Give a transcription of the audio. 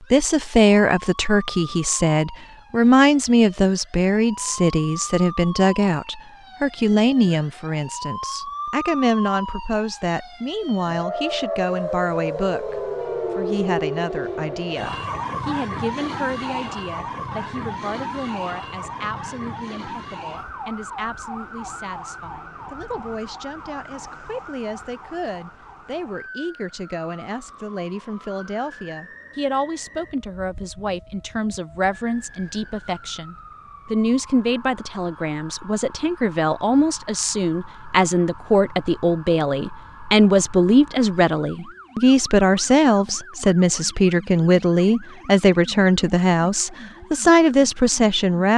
"This affair of the turkey," he said, "reminds me of those buried cities that have been dug out. Herculaneum, for instance." Agamemnon proposed that, meanwhile, he should go and borrow a book, for he had another idea. He had given her the idea that he regarded Lenore as absolutely impeccable and as absolutely satisfying. The little boys jumped out as quickly as they could. They were eager to go and ask the lady from Philadelphia. He had always spoken to her of his wife in terms of reverence and deep affection. The news conveyed by the telegrams was at Tankerville almost as soon as in the court at the Old Bailey, and was believed as readily. "Geese but ourselves," said Mrs. Peterkin wittily, as they returned to the house. The sight of this procession